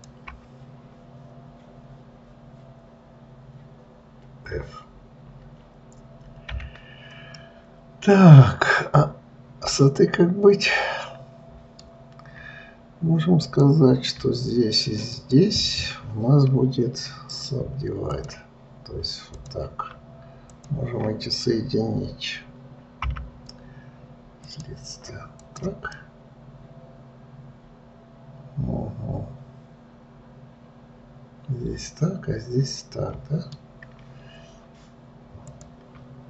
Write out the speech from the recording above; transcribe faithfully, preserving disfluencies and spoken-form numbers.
F. Так, а с этой как быть? Можем сказать, что здесь и здесь у нас будет subdivide. То есть вот так. Можем эти соединить. Следствие. Так. Угу. Здесь так, а здесь так, да?